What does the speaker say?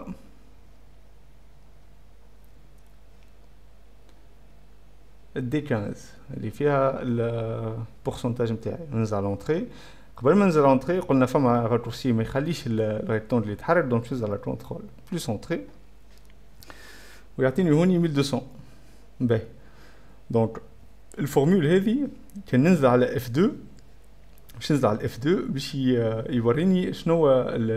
دي 15 اللي فيها البورسونتاج نتاعي ننزل لونطري. قبل ما ننزل لونطري قلنا فما راتروسي ما يخليش الريكتونغل اللي يتحرك، دونك ننزل على كونترول بلوس اونطري ويعطيني هوني 1200. باهي دونك الفورمول هذه كان ننزل على F2 باش ننزل على F2 باش يوريني شنو